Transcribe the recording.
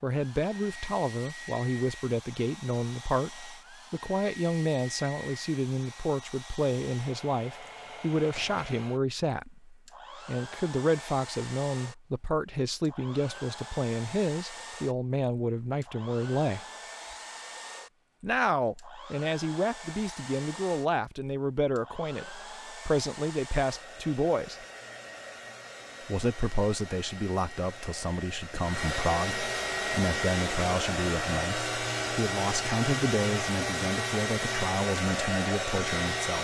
For had Bad Rufe Tolliver, while he whispered at the gate, known the part, the quiet young man silently seated in the porch would play in his life, he would have shot him where he sat. And could the Red Fox have known the part his sleeping guest was to play in his, the old man would have knifed him where he lay. "Now!" And as he whacked the beast again, the girl laughed, and they were better acquainted. Presently they passed 2 boys. Was it proposed that they should be locked up till somebody should come from Prague, and that then the trial should be with knife? He had lost count of the days, and had begun to feel that the trial was an eternity of torturing itself.